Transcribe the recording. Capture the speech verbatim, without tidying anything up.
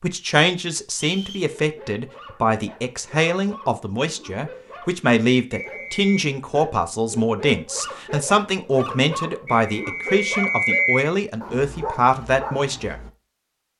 which changes seem to be affected by the exhaling of the moisture, which may leave the tinging corpuscles more dense, and something augmented by the accretion of the oily and earthy part of that moisture.